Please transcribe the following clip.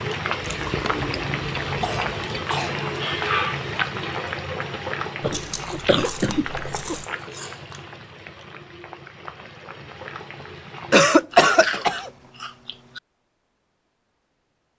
(no speech)